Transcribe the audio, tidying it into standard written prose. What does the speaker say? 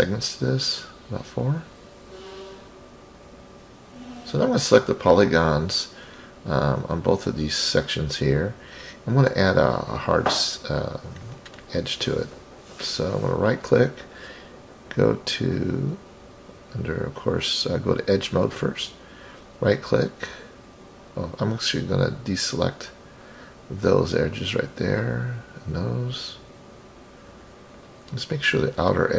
segments to this, about 4. So now I'm going to select the polygons on both of these sections here. I'm going to add a hard edge to it. So I'm going to right click, go to, of course, go to edge mode first. Right click. Oh, I'm actually going to deselect those edges right there and those. Let's make sure the outer